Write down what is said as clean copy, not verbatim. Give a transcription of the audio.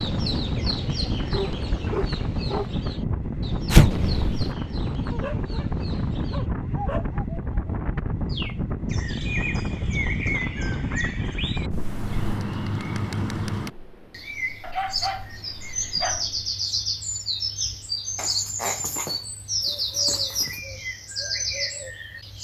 (no speech)